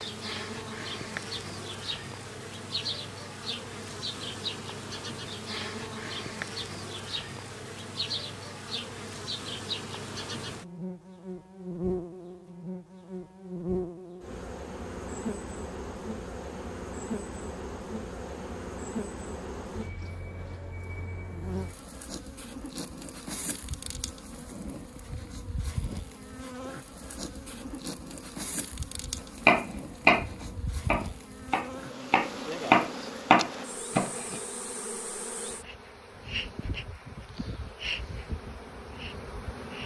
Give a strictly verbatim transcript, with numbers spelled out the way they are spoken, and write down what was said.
(no speech)